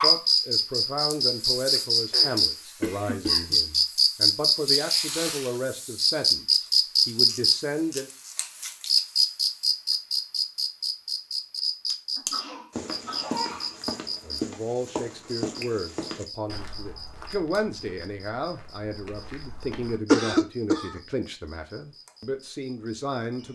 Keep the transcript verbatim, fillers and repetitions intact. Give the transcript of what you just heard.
What as profound and poetical as Hamlet arise in him, and but for the accidental arrest of sentence, he would descend in of all Shakespeare's words upon his lips. Till Wednesday, anyhow, I interrupted, thinking it a good opportunity to clinch the matter, but seemed resigned to